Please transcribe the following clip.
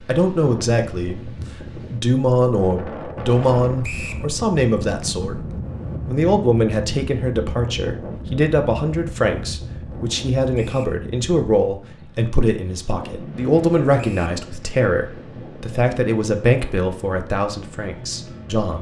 I don't know exactly. Dumon or Domon, or some name of that sort. When the old woman had taken her departure, he did up 100 francs, which he had in a cupboard, into a roll and put it in his pocket. The old woman recognized with terror the fact that it was a bank bill for 1,000 francs. John,